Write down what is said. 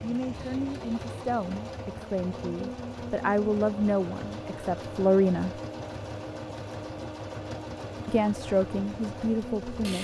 "You may turn me into stone," exclaimed he, "but I will love no one except Florina." He began stroking his beautiful plumage.